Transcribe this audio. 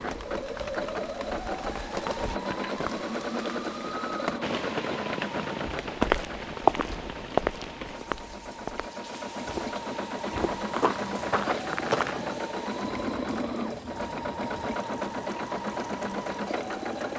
(no speech)